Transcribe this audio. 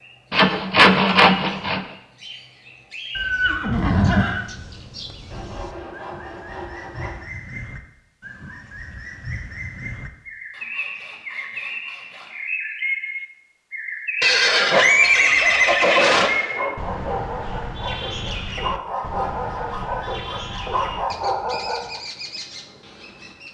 (no speech)